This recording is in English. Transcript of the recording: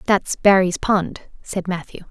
"That's Barry's pond," said Matthew.